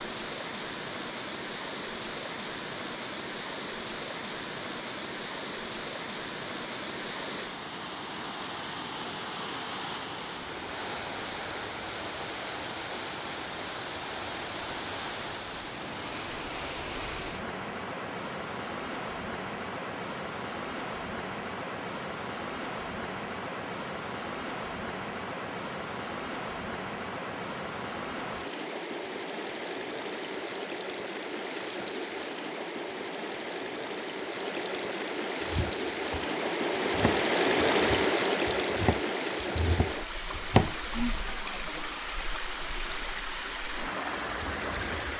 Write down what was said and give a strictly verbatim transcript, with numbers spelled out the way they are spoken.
(no speech)